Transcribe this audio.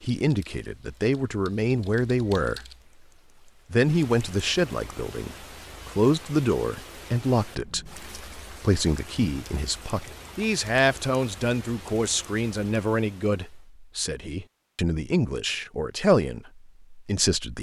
He indicated that they were to remain where they were. Then he went to the shed-like building, closed the door, and locked it, placing the key in his pocket. "These halftones done through coarse screens are never any good," said he. "In the English or Italian," insisted the